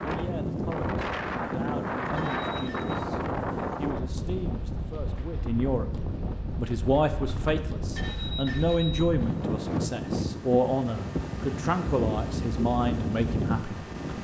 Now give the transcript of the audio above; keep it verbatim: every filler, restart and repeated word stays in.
Yeah, the poet allowed companion to Jesus. He was esteemed the first wit in Europe, but his wife was faithless, and no enjoyment or success or honour could tranquillise his mind and make him happy.